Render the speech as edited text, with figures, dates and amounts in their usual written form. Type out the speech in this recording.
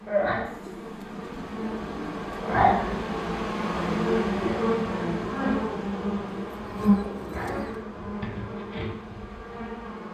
(no speech)